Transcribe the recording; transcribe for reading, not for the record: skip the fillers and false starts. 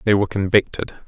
they were convicted.